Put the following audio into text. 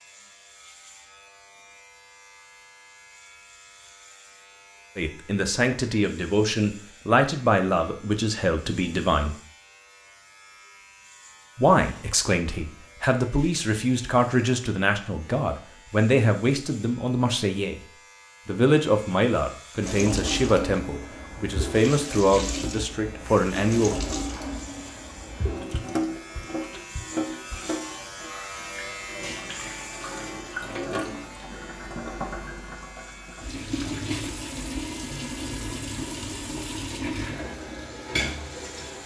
Faith in the sanctity of devotion, lighted by love which is held to be divine. "Why," exclaimed he, "have the police refused cartridges to the National Guard when they have wasted them on the Marseillais?" The village of Mailar contains a Shiva temple, which is famous throughout the district for an annual